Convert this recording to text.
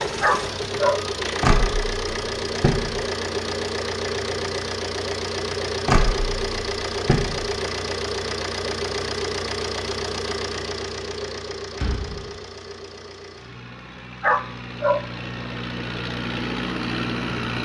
(no speech)